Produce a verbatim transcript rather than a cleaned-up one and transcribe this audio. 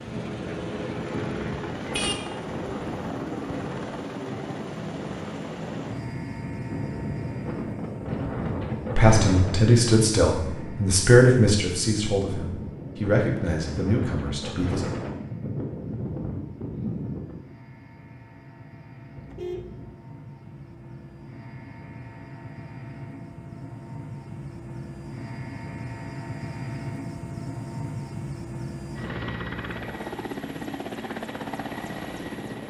Past him, Teddy stood still, and the spirit of mischief seized hold of him. He recognized the newcomers to be visible.